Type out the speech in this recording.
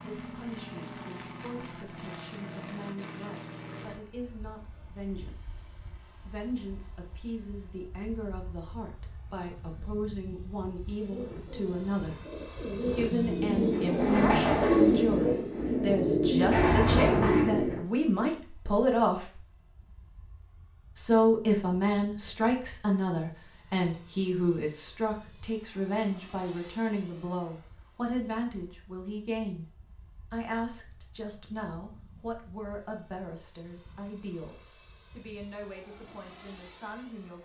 This punishment is for the protection of man's rights, but it is not vengeance. Vengeance appeases the anger of the heart by opposing one evil to another. Given an impartial jury, there's just a chance that we might pull it off. So if a man strikes another, and he who is struck takes revenge by returning the blow, what advantage will he gain? I asked just now what were a barrister's ideals. To be in no way disappointed in the son whom your